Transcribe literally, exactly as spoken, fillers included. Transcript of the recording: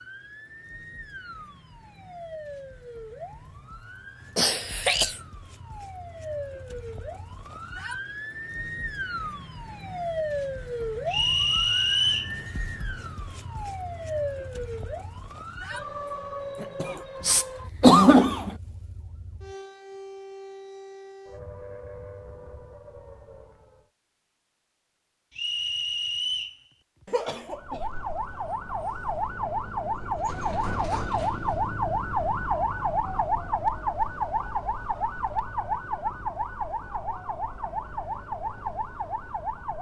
(no speech)